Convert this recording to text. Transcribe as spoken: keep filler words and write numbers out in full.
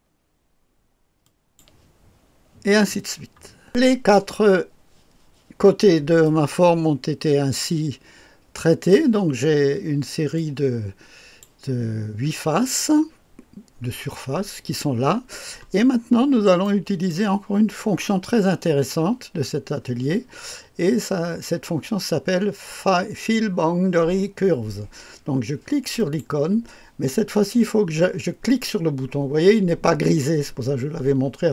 Et ainsi de suite. Les quatre côtés de ma forme ont été ainsi traités. Donc j'ai une série de, de huit faces, de surfaces qui sont là. Et maintenant nous allons utiliser encore une fonction très intéressante de cet atelier. Et ça, cette fonction s'appelle Fill Boundary Curves. Donc je clique sur l'icône, mais cette fois-ci il faut que je, je clique sur le bouton. Vous voyez, il n'est pas grisé, c'est pour ça que je l'avais montré